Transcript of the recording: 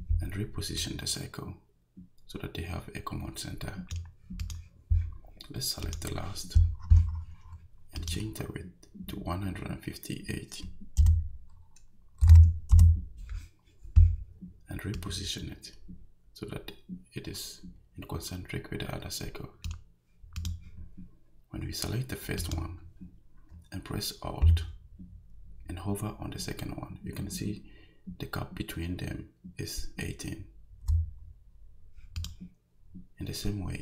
and reposition the cycle so that they have a common center. Let's select the last and change the width to 158 and reposition it so that it is in concentric with the other cycle. When we select the first one and press Alt and hover on the second one, you can see the gap between them is 18. In the same way,